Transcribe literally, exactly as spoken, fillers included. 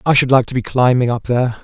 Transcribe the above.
I should like to be climbing up there.